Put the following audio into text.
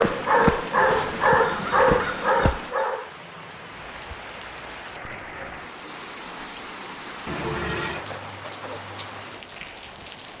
(no speech)